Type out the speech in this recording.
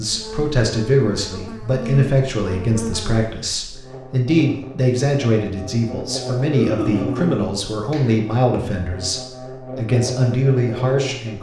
protested vigorously, but ineffectually against this practice. Indeed, they exaggerated its evils, for many of the criminals were only mild offenders. Against unduly harsh and